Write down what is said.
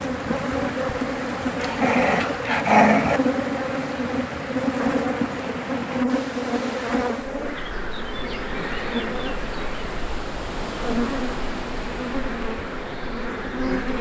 (no speech)